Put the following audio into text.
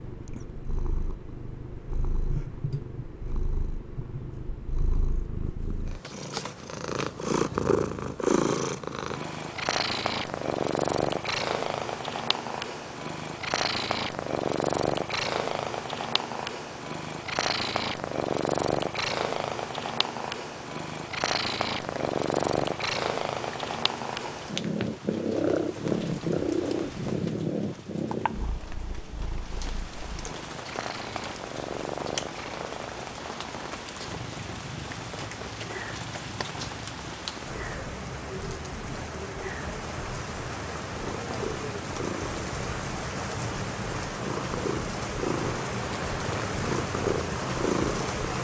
(no speech)